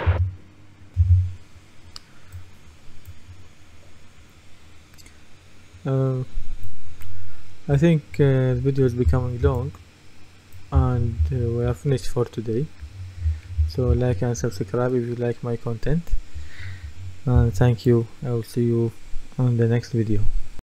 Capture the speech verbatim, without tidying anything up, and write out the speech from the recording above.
Uh, I think uh, the video is becoming long, and uh, we are finished for today. So like and subscribe if you like my content, and thank you. I will see you on the next video.